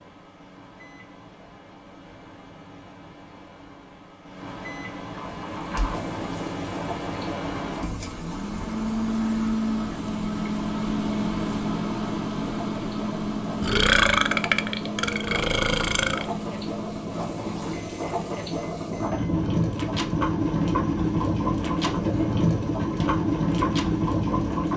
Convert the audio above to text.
(no speech)